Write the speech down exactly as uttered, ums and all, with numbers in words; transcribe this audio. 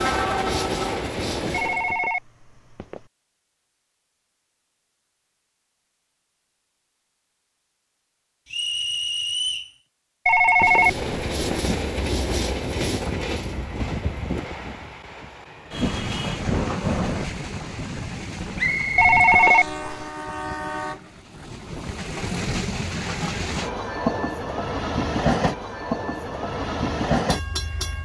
(no speech)